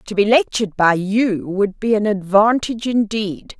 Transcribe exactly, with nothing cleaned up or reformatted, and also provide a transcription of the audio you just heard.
To be lectured by you would be an advantage indeed.